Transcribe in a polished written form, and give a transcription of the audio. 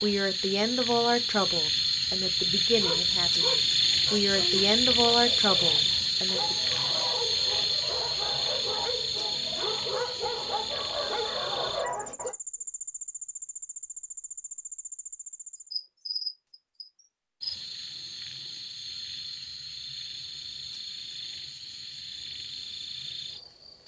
We are at the end of all our troubles, and at the beginning of happiness. We are at the end of all our troubles, and at the